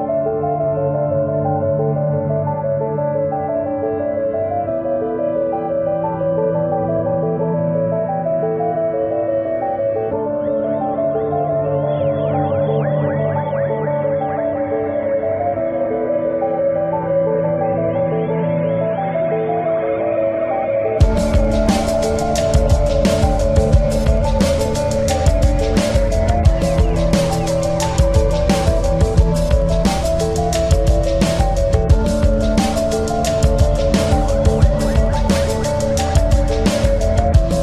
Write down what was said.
(no speech)